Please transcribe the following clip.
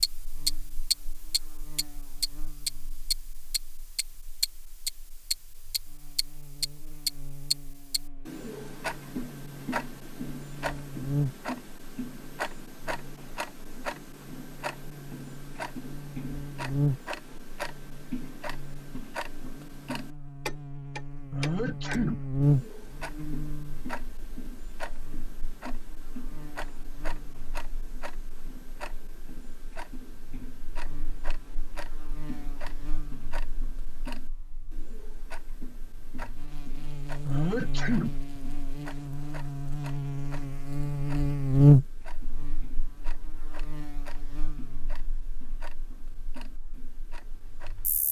(no speech)